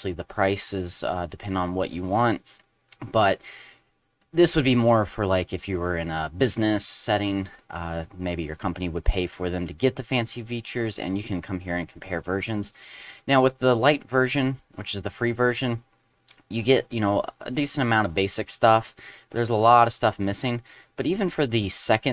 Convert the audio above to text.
the prices depend on what you want, but this would be more for like if you were in a business setting, maybe your company would pay for them to get the fancy features, and you can come here and compare versions. Now with the light version, which is the free version, you get, you know, a decent amount of basic stuff. There's a lot of stuff missing, but even for the second